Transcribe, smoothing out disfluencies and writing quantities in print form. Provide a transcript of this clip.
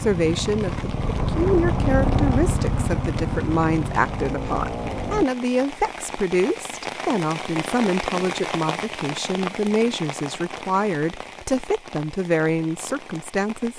observation of the peculiar characteristics of the different minds acted upon, and of the effects produced, then often some intelligent modification of the measures is required to fit them to varying circumstances